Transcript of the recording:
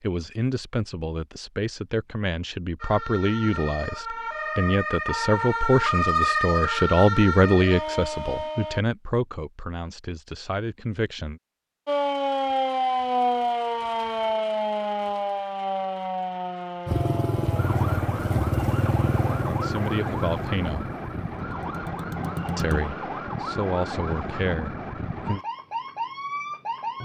It was indispensable that the space at their command should be properly utilized, and yet that the several portions of the store should all be readily accessible. Lieutenant Procope pronounced his decided conviction proximity of the volcano. So also were care,